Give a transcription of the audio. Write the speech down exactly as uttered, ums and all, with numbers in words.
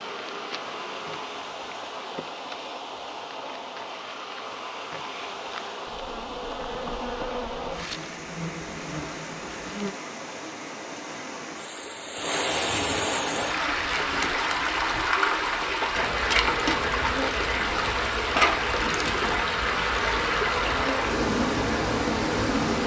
(no speech)